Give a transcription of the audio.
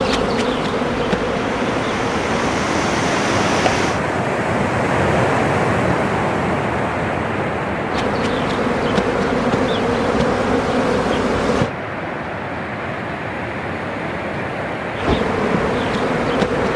(no speech)